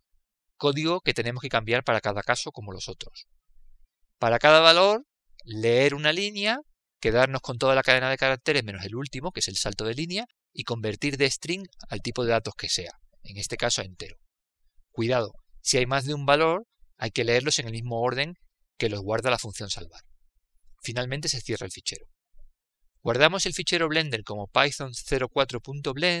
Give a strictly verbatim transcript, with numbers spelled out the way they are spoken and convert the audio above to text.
código que tenemos que cambiar para cada caso como los otros. Para cada valor, leer una línea, quedarnos con toda la cadena de caracteres menos el último, que es el salto de línea, y convertir de string al tipo de datos que sea, en este caso a entero. Cuidado, si hay más de un valor, hay que leerlos en el mismo orden que los guarda la función salvar. Finalmente se cierra el fichero. Guardamos el fichero Blender como python cero cuatro punto blend